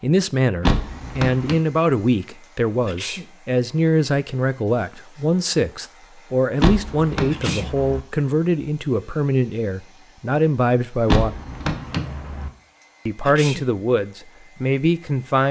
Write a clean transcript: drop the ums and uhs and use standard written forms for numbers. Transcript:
In this manner, and in about a week, there was, as near as I can recollect, 1/6, or at least 1/8 of the whole converted into a permanent air, not imbibed by water. Departing to the woods may be confined